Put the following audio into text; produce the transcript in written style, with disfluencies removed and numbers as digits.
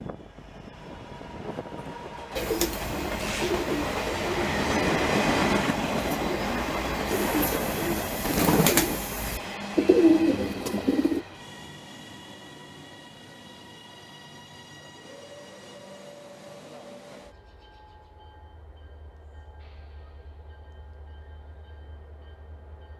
(no speech)